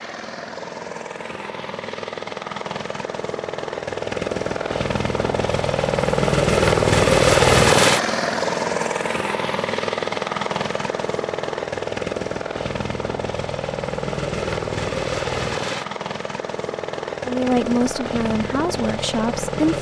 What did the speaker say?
Like most of my own house workshops,